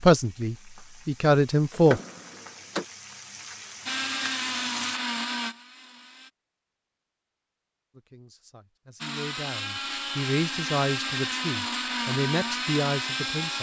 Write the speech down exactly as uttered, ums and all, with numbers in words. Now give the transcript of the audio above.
Presently he carried him forth. The king's sight. As he lay down, he raised his eyes to the tree, and they met the eyes of the princess.